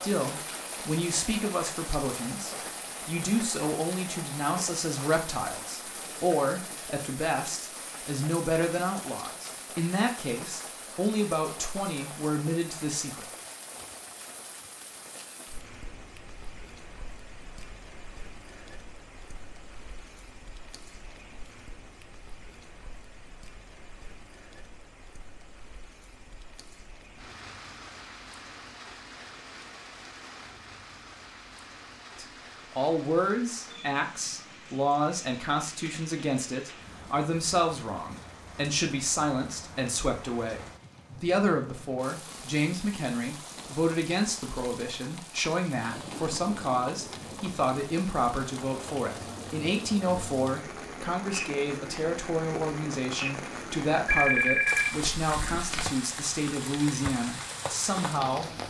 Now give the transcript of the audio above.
Still, when you speak of us Republicans, you do so only to denounce us as reptiles, or, at the best, as no better than outlaws. In that case, only about 20 were admitted to the secret. All words, acts, laws, and constitutions against it are themselves wrong, and should be silenced and swept away. The other of the four, James McHenry, voted against the prohibition, showing that, for some cause, he thought it improper to vote for it. In 1804, Congress gave a territorial organization to that part of it which now constitutes the state of Louisiana. Somehow,